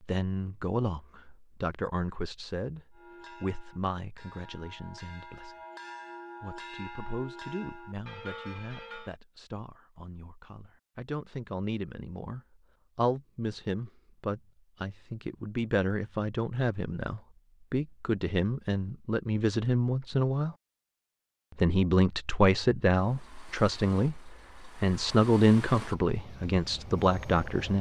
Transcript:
Then go along, Dr. Arnquist said, with my congratulations and blessing. What do you propose to do now that you have that star on your collar? I don't think I'll need him anymore. I'll miss him, but I think it would be better if I don't have him now. Be good to him and let me visit him once in a while. Then he blinked twice at Dal, trustingly, and snuggled in comfortably against the Black Doctor's neck.